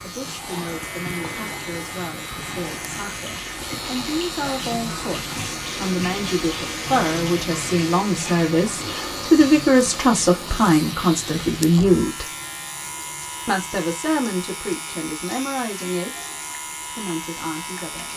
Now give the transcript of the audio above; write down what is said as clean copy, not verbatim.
Additionally, the manufacturer as well is very exotic, and these are of all sorts, from the mangy bit of fur which has seen long service, to the vigorous truss of pine constantly renewed. Must have a sermon to preach and is memorizing it, commented Auntie Isabel.